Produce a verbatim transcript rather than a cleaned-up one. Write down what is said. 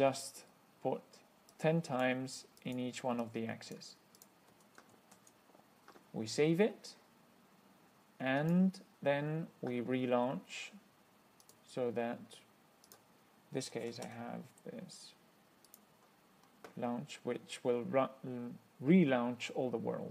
just put ten times in each one of the axes. We save it, and then we relaunch, so that in this case I have this launch which will relaunch all the world.